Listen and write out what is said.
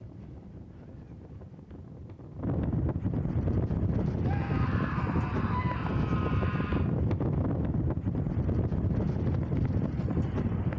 (no speech)